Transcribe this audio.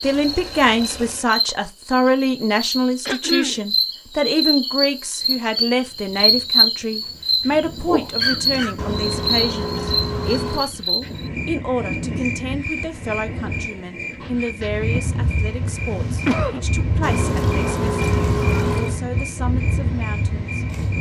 The Olympic Games were such a thoroughly national institution that even Greeks who had left their native country made a point of returning on these occasions, if possible, in order to contend with their fellow countrymen in the various athletic sports which took place at these festivals, also the summits of mountains.